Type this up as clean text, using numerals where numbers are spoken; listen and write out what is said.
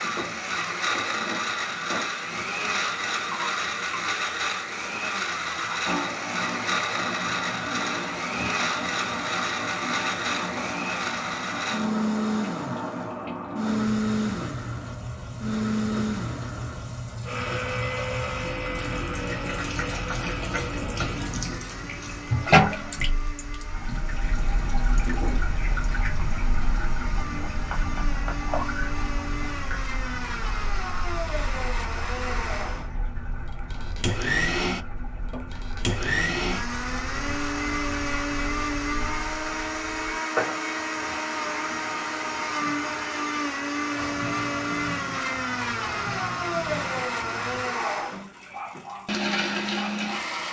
(no speech)